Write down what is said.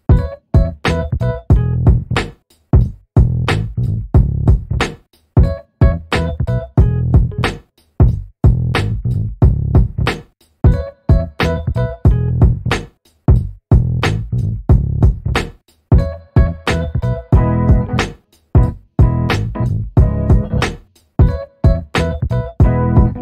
(no speech)